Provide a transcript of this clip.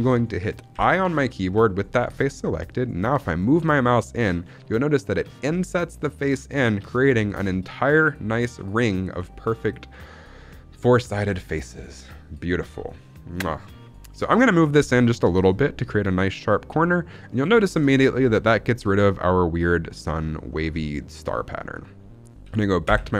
I'm going to hit I on my keyboard with that face selected. Now if I move my mouse in, you'll notice that it insets the face in, creating an entire nice ring of perfect 4-sided faces. Beautiful. Mwah. So I'm going to move this in just a little bit to create a nice sharp corner, and you'll notice immediately that that gets rid of our weird sun wavy star pattern. I'm going to go back to my